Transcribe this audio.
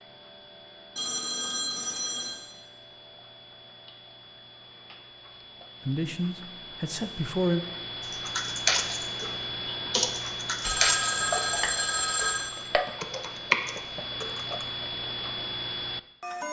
conditions had set before him.